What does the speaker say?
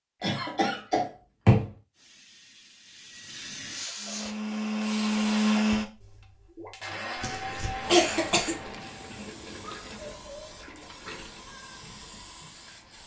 (no speech)